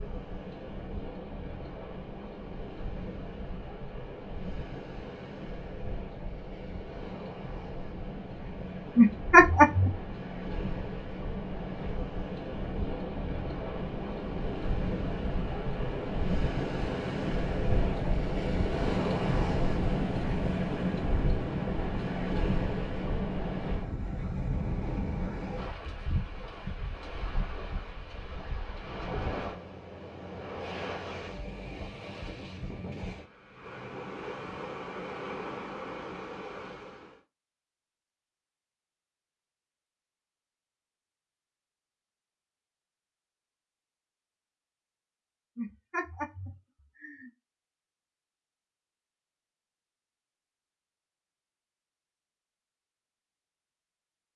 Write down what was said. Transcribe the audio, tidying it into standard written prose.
(no speech)